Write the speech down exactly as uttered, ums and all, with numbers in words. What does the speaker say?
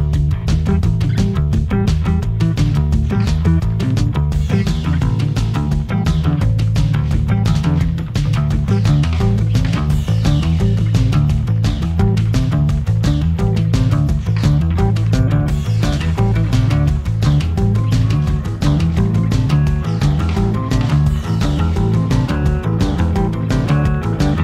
(no speech)